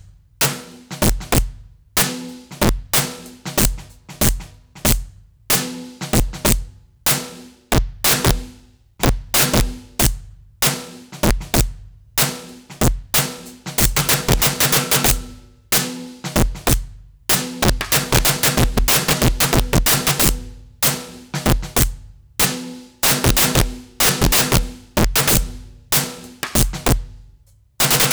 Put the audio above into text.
(no speech)